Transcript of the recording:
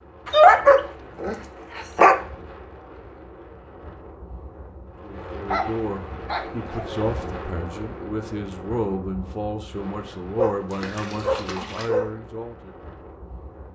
The door. He puts off the pageant with his robe and falls so much the lower by how much the attire exalted.